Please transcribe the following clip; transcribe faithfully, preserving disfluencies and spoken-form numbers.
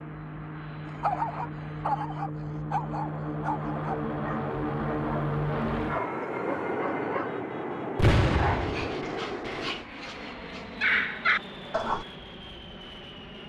(no speech)